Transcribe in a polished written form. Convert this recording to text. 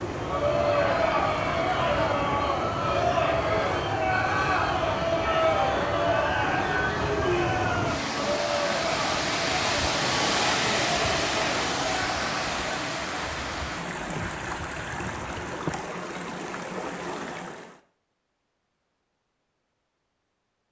(no speech)